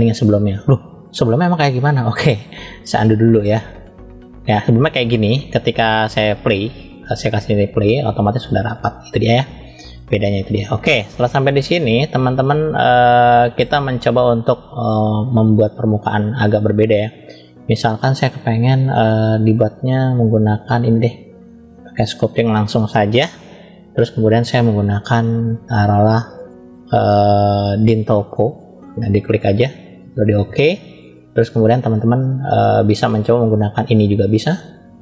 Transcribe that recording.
yang sebelumnya. Loh, sebelumnya emang kayak gimana? Oke, saya undo dulu ya. Ya, sebelumnya kayak gini. Ketika saya play, saya kasih replay, otomatis sudah rapat. Itu dia ya. Bedanya itu dia. Oke, setelah sampai di sini, teman-teman, kita mencoba untuk membuat permukaan agak berbeda ya. Misalkan saya kepengen dibuatnya menggunakan ini deh, pakai sculpting langsung saja. Terus kemudian saya menggunakan taruhlah Dintoppo. Nah, diklik aja, lalu di OK. Terus kemudian teman-teman bisa mencoba menggunakan ini juga bisa.